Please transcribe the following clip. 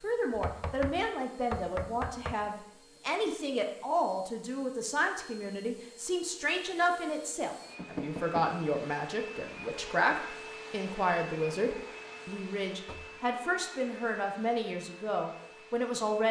Furthermore, that a man like Benda would want to have anything at all to do with the science community seems strange enough in itself. Have you forgotten your magic and witchcraft? Inquired the wizard. Blue Ridge had first been heard of many years ago, when it was already